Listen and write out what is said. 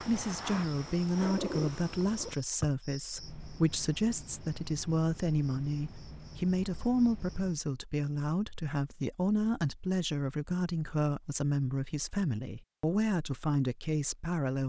Mrs. Gerald being an article of that lustrous surface, which suggests that it is worth any money, he made a formal proposal to be allowed to have the honour and pleasure of regarding her as a member of his family. Or where to find a case parallel